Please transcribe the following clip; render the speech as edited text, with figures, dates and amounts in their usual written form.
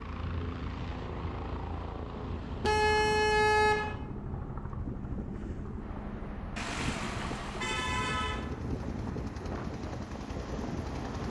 (no speech)